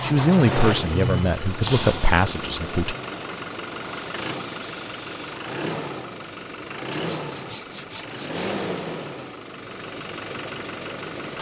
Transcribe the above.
She was the only person he ever met who could look up passages in quotation.